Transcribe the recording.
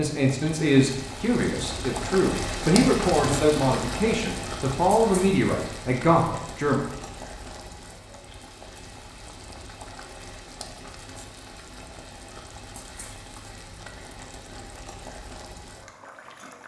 instance is curious, if true, but he records without modification the fall of a meteorite at Gotha, Germany.